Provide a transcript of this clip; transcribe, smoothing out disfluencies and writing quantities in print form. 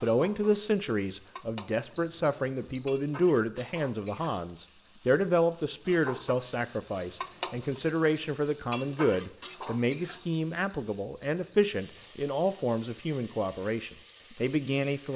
but owing to the centuries of desperate suffering the people had endured at the hands of the Hans, there developed a spirit of self-sacrifice and consideration for the common good that made the scheme applicable and efficient in all forms of human cooperation. They began a